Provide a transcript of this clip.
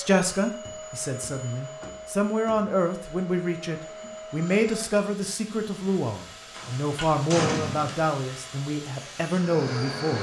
Jaska, he said suddenly, somewhere on Earth, when we reach it, we may discover the secret of Luar, and know far more about Dalius than we have ever known before.